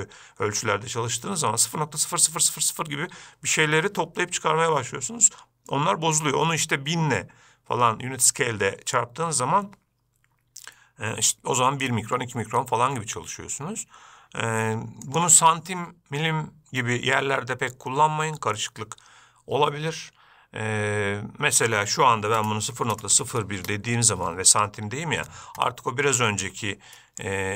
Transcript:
ölçülerde çalıştığınız zaman 0.0000 gibi bir şeyleri toplayıp çıkarmaya başlıyorsunuz. Onlar bozuluyor. Onu işte 1000'le falan unit scale'de çarptığınız zaman işte o zaman 1 mikron, 2 mikron falan gibi çalışıyorsunuz. Bunu santim, milim gibi yerlerde pek kullanmayın. Karışıklık olabilir. Mesela şu anda ben bunu 0.01 dediğim zaman ve santimdeyim ya, artık o biraz önceki